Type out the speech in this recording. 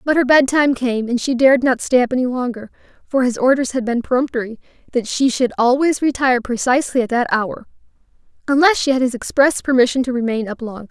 But her bedtime came, and she dared not stay up any longer, for his orders had been peremptory, that she should always retire precisely at that hour, unless she had his express permission to remain up long.